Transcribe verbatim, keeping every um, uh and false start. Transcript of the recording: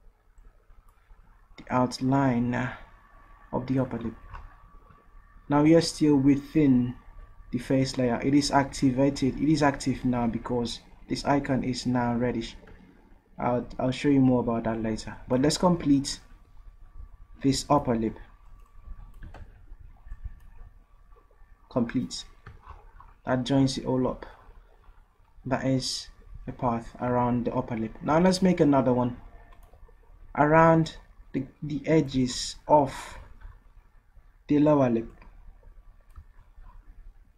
the outline uh, of the upper lip. Now we are still within the face layer. It is activated. It is active now because this icon is now reddish. I'll, I'll show you more about that later. But let's complete this upper lip. Complete. That joins it all up. That is a path around the upper lip. Now let's make another one around the, the edges of the lower lip.